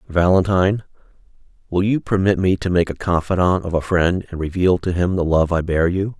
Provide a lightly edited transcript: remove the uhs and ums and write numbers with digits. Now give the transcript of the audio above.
Valentine, will you permit me to make a confidant of a friend and reveal to him the love I bear you?